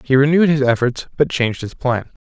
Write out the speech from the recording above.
He renewed his efforts but changed his plan.